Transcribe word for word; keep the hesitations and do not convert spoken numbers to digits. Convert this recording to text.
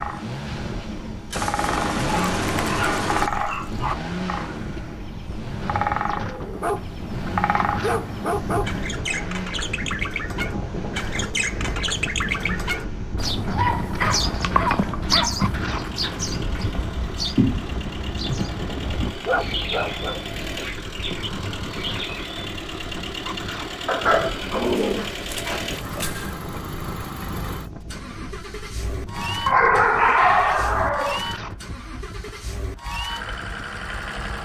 (no speech)